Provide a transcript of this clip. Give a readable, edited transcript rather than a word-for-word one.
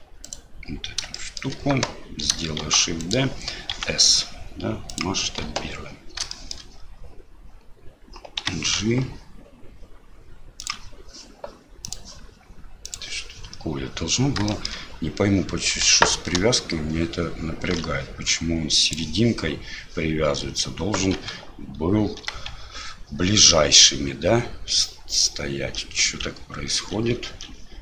вот эту штуку, сделаю Shift-D, S, да, масштабируем. G. Что такое должно было? Не пойму, что с привязкой, мне это напрягает. Почему он с серединкой привязывается? Должен был ближайшими, да, стоять. Что так происходит?